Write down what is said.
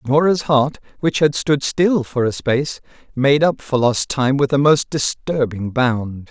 Nora's heart, which had stood still for a space, made up for lost time with a most disturbing bound.